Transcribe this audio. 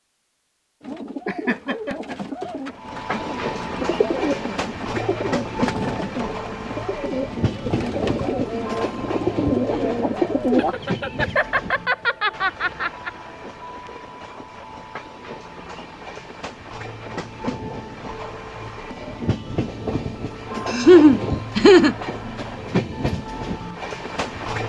(no speech)